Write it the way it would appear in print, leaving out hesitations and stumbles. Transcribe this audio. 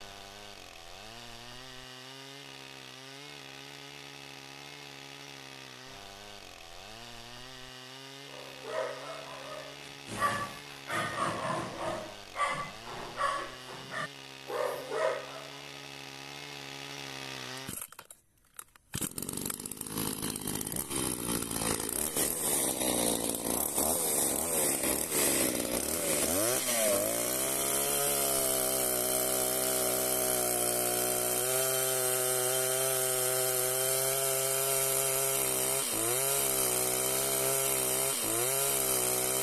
(no speech)